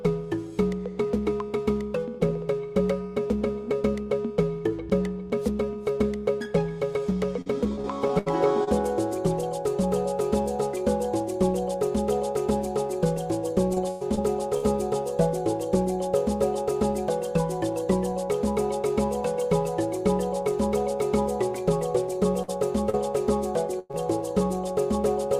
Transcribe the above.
(no speech)